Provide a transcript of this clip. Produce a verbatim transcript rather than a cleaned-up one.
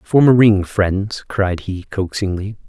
"Form a ring, friends," cried he coaxingly.